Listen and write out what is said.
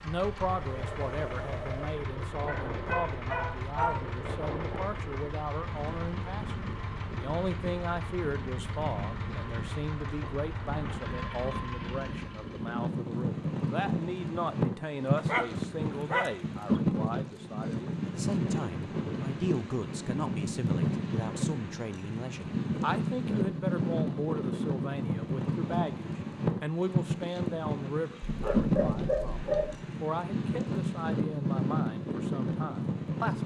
No progress whatever had been made in solving the problem of the Islander's sudden departure without her owner and passenger. The only thing I feared was fog, and there seemed to be great banks of it off in the direction of the mouth of the river. That need not detain us a single day, I replied decidedly. At the same time, ideal goods cannot be assimilated without some training in leisure. I think you had better go on board of the Sylvania with your baggage, and we will stand down the river, I replied promptly, for I had kept this idea in my mind for some time.